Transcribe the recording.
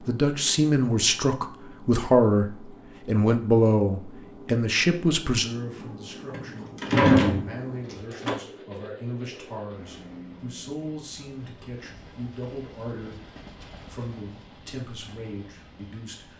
The Dutch seamen were struck with horror and went below, and the ship was preserved from destruction by the manly exertions of our English tars, whose souls seemed to catch redoubled ardor from the tempest's rage, reduced